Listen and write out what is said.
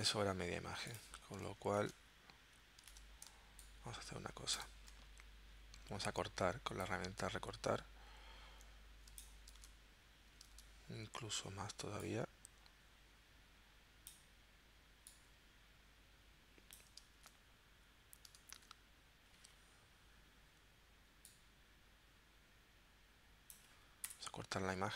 me sobra media imagen, con lo cual vamos a hacer una cosa. Vamos a cortar con la herramienta recortar, incluso más todavía. Vamos a cortar la imagen.